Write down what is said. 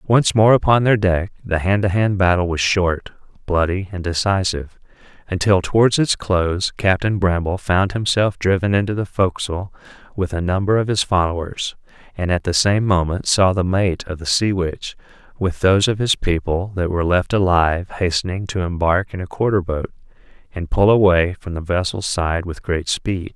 Once more upon their deck, the hand-to-hand battle was short, bloody, and decisive, until towards its close Captain Bramble found himself driven into the forecastle with a number of his followers, and at the same moment saw the mate of the Sea Witch, with those of his people that were left alive, hastening to embark in a quarter-boat, and pull away from the vessel's side with great speed.